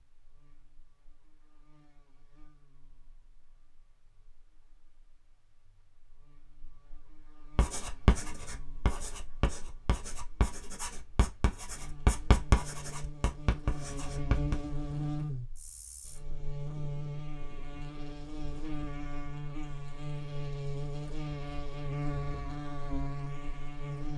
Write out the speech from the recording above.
(no speech)